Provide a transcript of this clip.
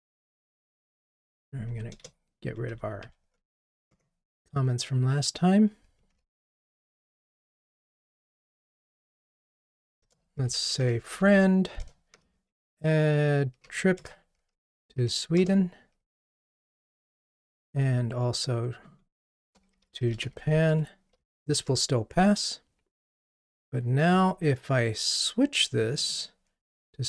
I'm going to get rid of our comments from last time. Let's say friend, add trip to Sweden, and also to Japan. This will still pass. But now if I switch this to